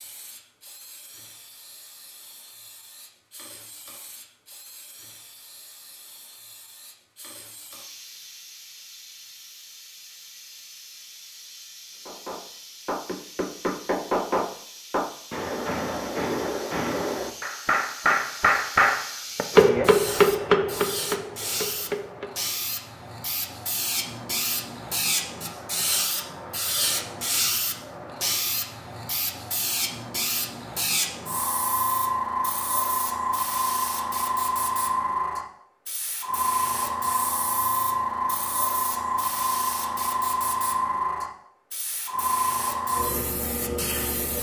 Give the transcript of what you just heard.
(no speech)